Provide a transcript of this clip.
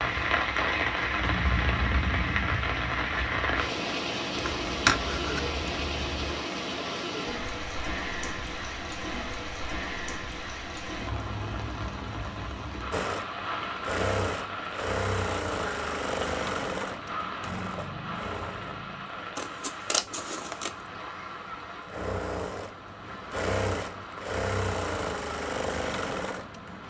(no speech)